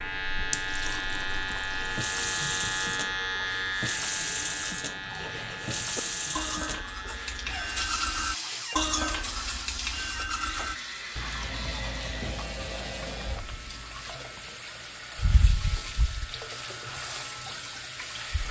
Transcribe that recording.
(no speech)